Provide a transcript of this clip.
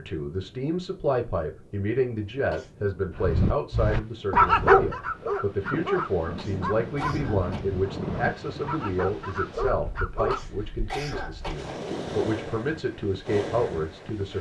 2, the steam supply pipe emitting the jet has been placed outside of the circle of the wheel, but the future form seems likely to be one in which the axis of the wheel is itself the pipe which contains the steam, but which permits it to escape outwards to the circle.